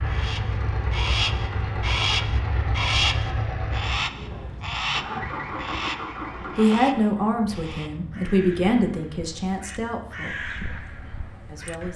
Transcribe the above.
He had no arms with him, and we began to think his chance doubtful, as well as